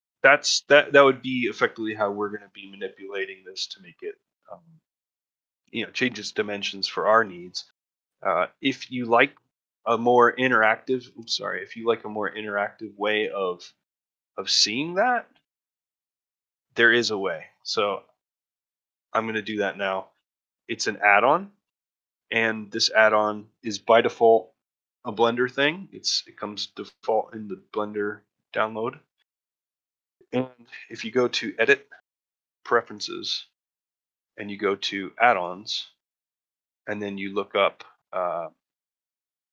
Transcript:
that would be effectively how we're going to be manipulating this to make it, change its dimensions for our needs. If you like a more interactive, way of seeing that, there is a way. So I'm going to do that now. It's an add-on, and this add-on is by default a Blender thing. It comes default in the Blender download. And if you go to Edit, Preferences, and you go to Add-ons, and then you look up